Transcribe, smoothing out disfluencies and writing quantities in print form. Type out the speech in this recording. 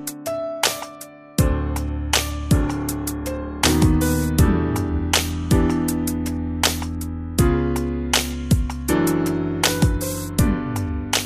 (no speech)